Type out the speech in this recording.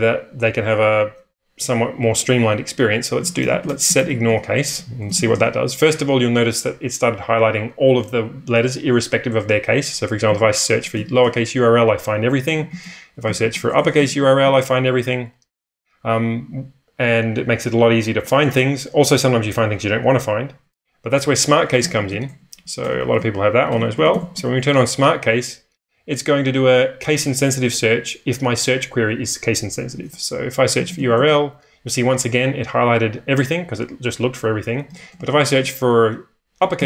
that they can have a somewhat more streamlined experience. So let's do that. Let's set ignore case and see what that does. First of all, you'll notice that it started highlighting all of the letters irrespective of their case. So for example, if I search for lowercase URL, I find everything. If I search for uppercase URL, I find everything. And it makes it a lot easier to find things. Also, sometimes you find things you don't want to find, but that's where Smart Case comes in. So a lot of people have that on as well. So when we turn on Smart Case, it's going to do a case-insensitive search if my search query is case-insensitive. So if I search for URL, you'll see once again it highlighted everything because it just looked for everything. But if I search for uppercase